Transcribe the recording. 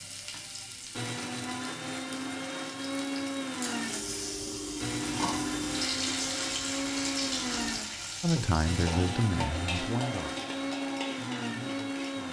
On a time there lived a man with one daughter.